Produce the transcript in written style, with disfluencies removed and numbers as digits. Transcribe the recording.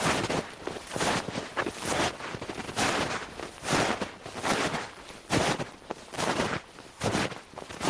(no speech)